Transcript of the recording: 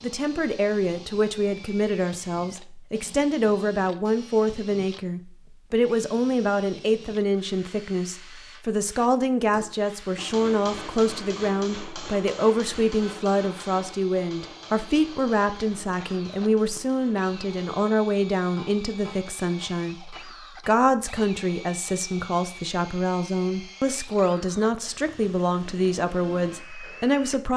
The tempered area to which we had committed ourselves extended over about 1/4 of an acre, but it was only about 1/8 of an inch in thickness, for the scalding gas jets were shorn off close to the ground by the oversweeping flood of frosty wind. Our feet were wrapped in sacking, and we were soon mounted and on our way down into the thick sunshine. God's country, as Sisson calls the Chaparral Zone. The squirrel does not strictly belong to these upper woods, and I was surprised